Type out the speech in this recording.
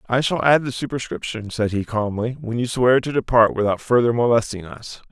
"I shall add the superscription," said he calmly, "when you swear to depart without further molesting us."